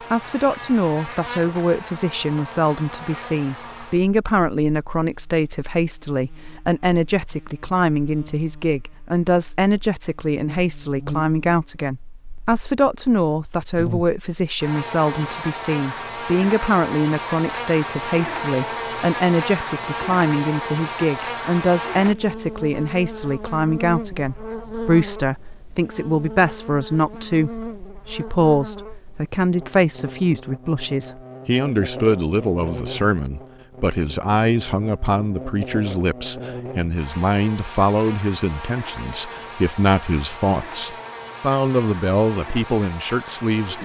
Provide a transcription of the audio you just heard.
As for Dr. North, that overworked physician was seldom to be seen, being apparently in a chronic state of hastily and energetically climbing into his gig, and as energetically and hastily climbing out again. As for Dr. North, that overworked physician was seldom to be seen, being apparently in a chronic state of hastily and energetically climbing into his gig, and as energetically and hastily climbing out again. Brewster thinks it will be best for us not to... She paused, her candid face suffused with blushes. He understood little of the sermon, but his eyes hung upon the preacher's lips, and his mind followed his intentions, if not his thoughts. Sound of the bell, the people in shirt sleeves